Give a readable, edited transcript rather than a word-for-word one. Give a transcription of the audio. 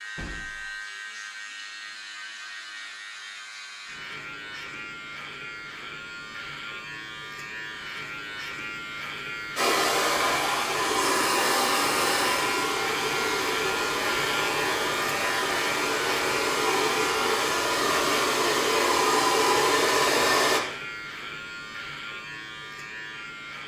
(no speech)